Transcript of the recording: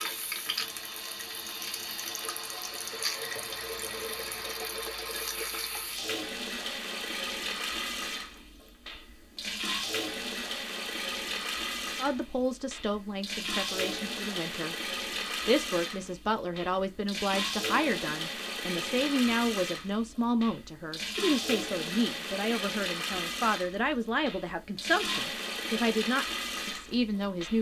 Add the poles to stove length in preparation for the winter. This work Mrs. Butler had always been obliged to hire done, and the saving now was of no small moment to her. He didn't say so to me, but I overheard him telling Father that I was liable to have consumption if I did not, even though his new